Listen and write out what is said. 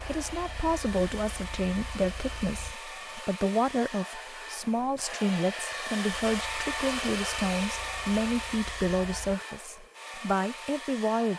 It is not possible to ascertain their thickness, but the water of small streamlets can be heard trickling through the stones many feet below the surface. By every voyage